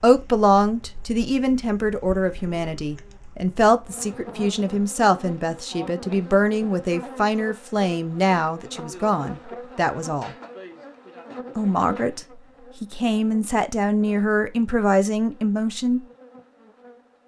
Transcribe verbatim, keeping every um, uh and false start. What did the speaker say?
Oak belonged to the even-tempered order of humanity, and felt the secret fusion of himself in Bathsheba to be burning with a finer flame now that she was gone. That was all. "Oh, Margaret." He came and sat down near her, improvising emotion.